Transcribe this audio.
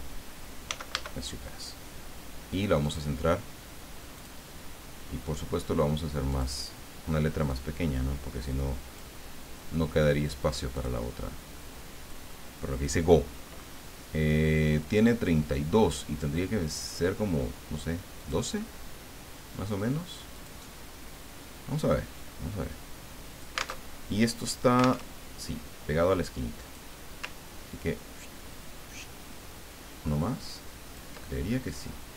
hacia atrás. Y lo vamos a centrar. Y por supuesto lo vamos a hacer una letra más pequeña, ¿no? Porque si no, no quedaría espacio para la otra. Pero lo que dice Go. Tiene 32 y tendría que ser como, no sé, 12 más o menos. Vamos a ver. Y esto está, sí, pegado a la esquinita. Así que uno más, creería que sí.